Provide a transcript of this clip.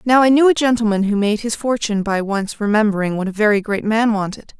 Now I knew a gentleman who made his fortune by once remembering what a very great man wanted.